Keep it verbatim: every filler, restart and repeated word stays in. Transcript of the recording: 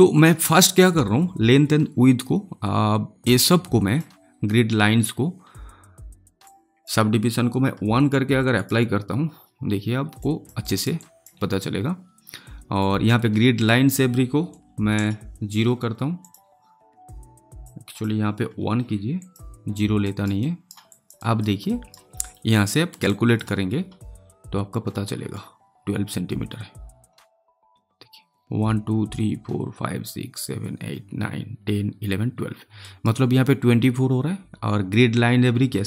तो मैं फर्स्ट क्या कर रहा हूँ, लेंथ एंड विड्थ को आ, ये सब को मैं ग्रिड लाइंस को सब डिविजन को मैं वन करके अगर अप्लाई करता हूँ, देखिए आपको अच्छे से पता चलेगा। और यहाँ पे ग्रिड लाइंस एवरी को मैं जीरो करता हूँ। एक्चुअली यहाँ पे वन कीजिए, जीरो लेता नहीं है। आप देखिए यहाँ से आप कैलकुलेट करेंगे तो आपका पता चलेगा ट्वेल्व सेंटीमीटर है। देखिए one two three four five six seven eight nine ten eleven twelve, मतलब यहाँ पे ट्वेंटी फोर हो रहा है। और ग्रिड लाइन एवरी कैसे